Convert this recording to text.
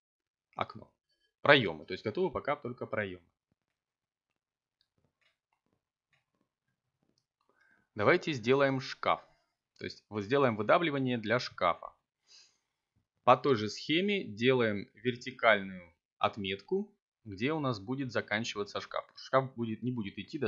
окно. Проемы. То есть готовы пока только проемы. Давайте сделаем шкаф. То есть вот сделаем выдавливание для шкафа. По той же схеме делаем вертикальную отметку, где у нас будет заканчиваться шкаф. Шкаф не будет идти до